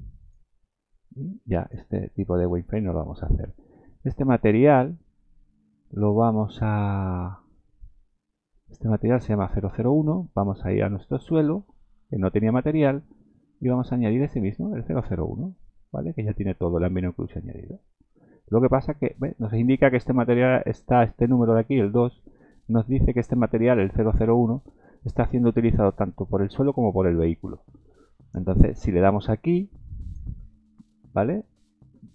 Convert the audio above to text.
Y ya este tipo de wireframe no lo vamos a hacer. Este material lo vamos a... Este material se llama 001. Vamos a ir a nuestro suelo, que no tenía material, y vamos a añadir ese mismo, el 001, ¿vale? Que ya tiene todo el ambient occlusion añadido. Lo que pasa que nos indica que este material está, este número de aquí, el 2, nos dice que este material, el 001, está siendo utilizado tanto por el suelo como por el vehículo. Entonces, si le damos aquí, ¿vale?